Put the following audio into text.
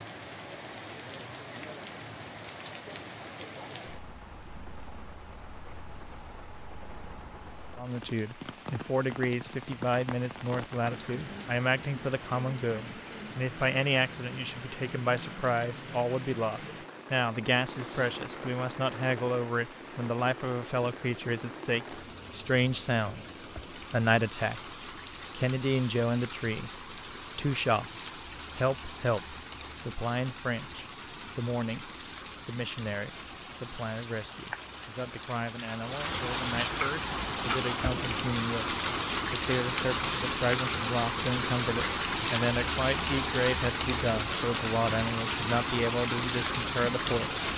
Longitude in 4 degrees 55 minutes north latitude. I am acting for the common good, and if by any accident you should be taken by surprise, all would be lost. Now, the gas is precious. We must not haggle over it when the life of a fellow creature is at stake. Strange sounds. A night attack. Kennedy and Joe in the tree. 2 shots. Help, help. Reply in French. The morning. The missionary. The plan of rescue. Is that the cry of an animal, or of a night bird, or did it come from human lips? They clear the surface of the fragments of rock that encumbered it, and then a quite deep grave had to be dug, so that the wild animals should not be able to disinter the corpse.